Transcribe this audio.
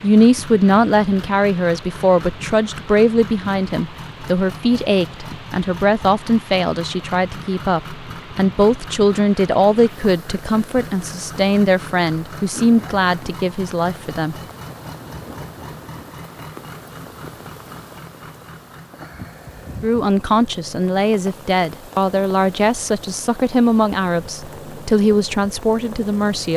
Eunice would not let him carry her as before, but trudged bravely behind him, though her feet ached and her breath often failed as she tried to keep up, and both children did all they could to comfort and sustain their friend, who seemed glad to give his life for them. Grew unconscious and lay as if dead, while their largesse such as succoured him among Arabs, till he was transported to the mercy